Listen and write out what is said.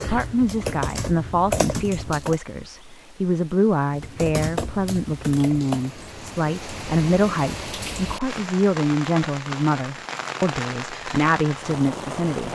Part was disguised in the false and fierce black whiskers. He was a blue-eyed, fair, pleasant-looking young man, slight and of middle height, and quite as yielding and gentle as his mother. Old days, when Abby had stood in its vicinity.